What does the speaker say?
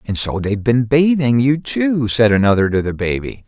And so they've been bathing you too, said another to the baby.